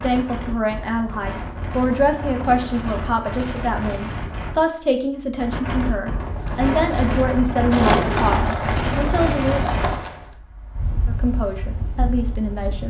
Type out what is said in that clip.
thankful to her Aunt Adeline for addressing a question to her papa just at that moment, thus taking his attention from her, and then adroitly setting him up to talk until he regained her composure, at least in a measure.